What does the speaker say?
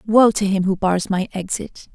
Woe to him who bars my exit.